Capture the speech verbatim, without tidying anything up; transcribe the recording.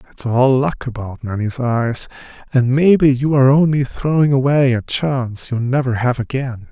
It's all luck about Nanny's eyes, and maybe you are only throwing away a chance you'll never have again.